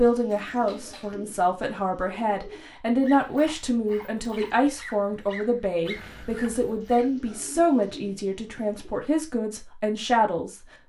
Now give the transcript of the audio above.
building a house for himself at Harbour Head, and did not wish to move until the ice formed over the bay, because it would then be so much easier to transport his goods and chattels